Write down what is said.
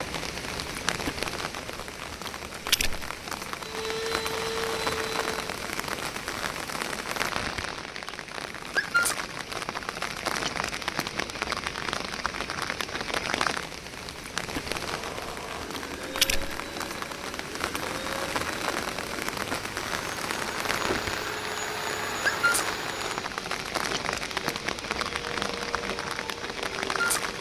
(no speech)